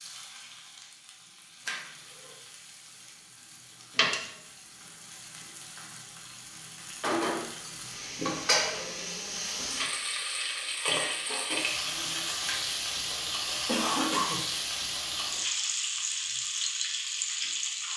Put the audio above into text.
(no speech)